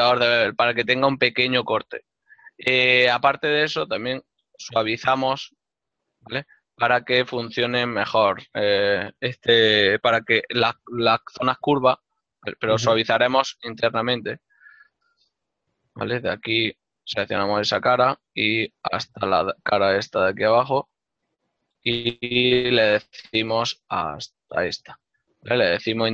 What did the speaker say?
para que tenga un pequeño corte. Aparte de eso, también suavizamos, ¿vale? Para que funcione mejor, para que las zonas curvas, pero suavizaremos internamente, ¿vale? De aquí seleccionamos esa cara y hasta la cara esta de aquí abajo y le decimos hasta esta, ¿vale? Le decimos